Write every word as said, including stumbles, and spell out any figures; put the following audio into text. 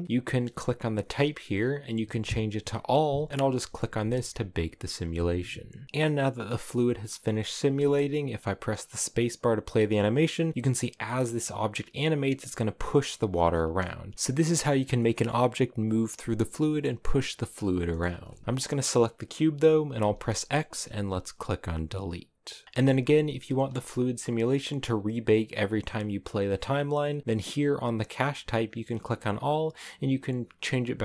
you can click on the type here and you can change it to all, and I'll just click on this to bake the simulation. And now that the fluid has finished simulating, if I press the spacebar to play the animation, you can see as this object animates, it's going to push the water around. So this is how you can make an object move through the fluid and push the fluid around. I'm just going to select the cube though, and I'll press X, and let's click on delete. And then again, if you want the fluid simulation to rebake every time you play the timeline, then here on the cache type, you can click on all and you can change it back